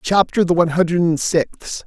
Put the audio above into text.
Chapter the 106th.